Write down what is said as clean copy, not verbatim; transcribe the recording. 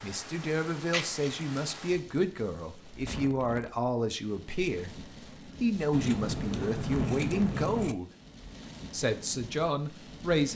Mr. d'Urberville says you must be a good girl, if you are at all as you appear. He knows you must be worth your weight in gold," said Sir John, raising